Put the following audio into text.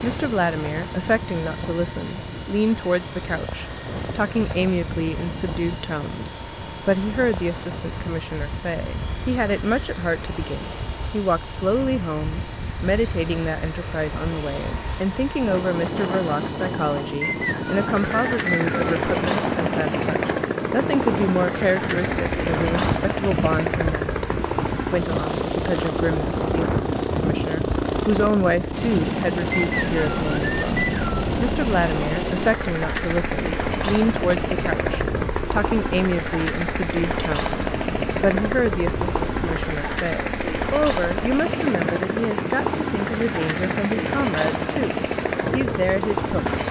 Mr. Vladimir, affecting not to listen, leaned towards the couch, talking amiably in subdued tones. But he heard the assistant commissioner say he had it much at heart to begin. He walked slowly home, meditating that enterprise on the way, and thinking over Mr. Verloc's psychology in a composite mood of repugnance and satisfaction. Nothing could be more characteristic of a respectable bondman than went on, with a touch of grimness, the assistant commissioner, whose own wife, too, had refused to hear of the name of God. Mr. Vladimir, affecting not to listen, leaned towards the couch, talking amiably in subdued tones. But he heard the assistant commissioner say, "Moreover, you must remember that he has got to think of the danger from his comrades, too. He's there at his post.